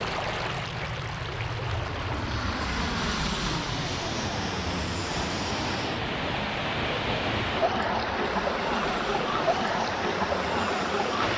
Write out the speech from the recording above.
(no speech)